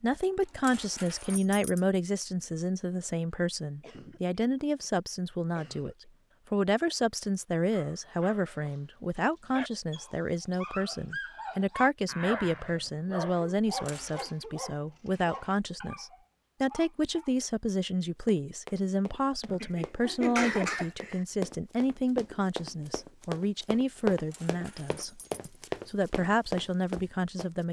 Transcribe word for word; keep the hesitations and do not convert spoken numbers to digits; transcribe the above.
Nothing but consciousness can unite remote existences into the same person. The identity of substance will not do it. For whatever substance there is, however framed, without consciousness there is no person. And a carcass may be a person, as well as any sort of substance be so, without consciousness. Now take which of these suppositions you please, it is impossible to make personal identity to consist in anything but consciousness, or reach any further than that does. So that perhaps I shall never be conscious of them again.